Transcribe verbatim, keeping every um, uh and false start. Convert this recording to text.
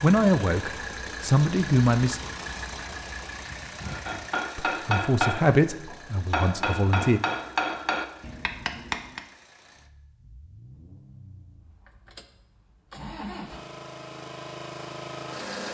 When I awoke, somebody whom I missed from force of habit, I was once a volunteer.